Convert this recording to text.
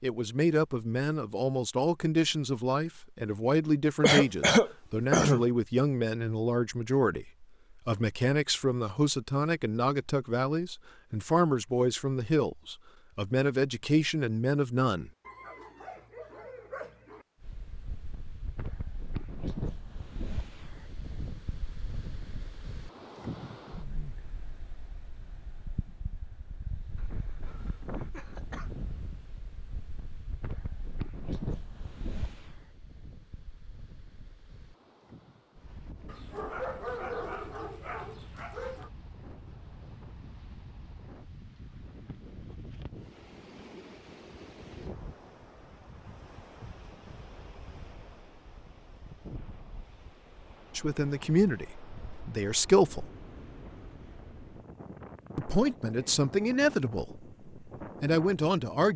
It was made up of men of almost all conditions of life and of widely different ages, though naturally with young men in a large majority, of mechanics from the Housatonic and Naugatuck valleys, and farmers' boys from the hills, of men of education and men of none. Within the community. They are skillful. Appointment, it's something inevitable. And I went on to argue